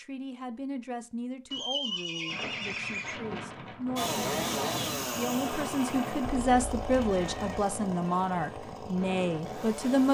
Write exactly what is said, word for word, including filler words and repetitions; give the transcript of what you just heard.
treaty had been addressed neither to old Rui, the chief priest, nor to the only persons who could possess the privilege of blessing the monarch, nay, but to the most